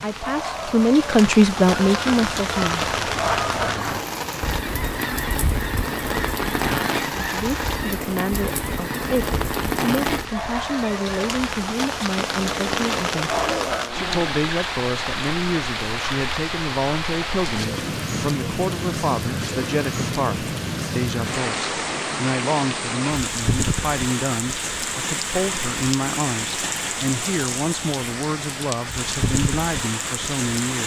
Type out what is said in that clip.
I passed through many countries without making myself known. The commander of Faith, who made his compassion by relating to him my unfortunate event. She told Beijet Boris that many years ago she had taken the voluntary pilgrimage from the court of her father to the Jeddah Park, Beijet Boris, and I longed for the moment when, the fighting done, I could fold her in my arms and hear once more the words of love which had been denied me for so many years.